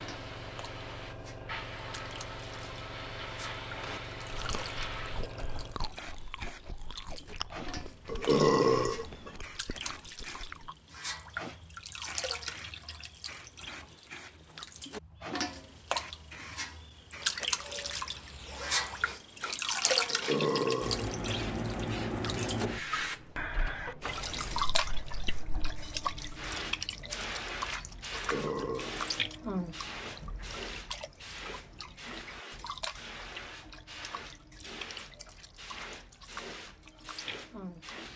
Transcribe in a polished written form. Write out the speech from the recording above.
Mm.